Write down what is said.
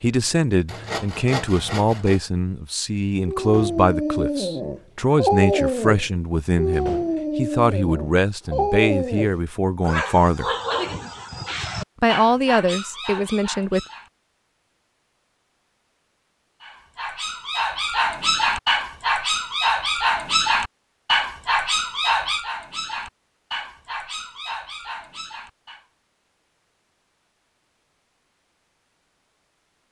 He descended and came to a small basin of sea enclosed by the cliffs. Troy's nature freshened within him. He thought he would rest and bathe here before going farther. By all the others, it was mentioned with